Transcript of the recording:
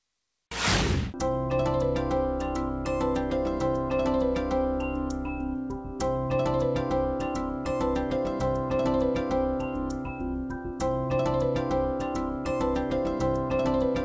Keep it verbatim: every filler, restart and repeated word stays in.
(no speech)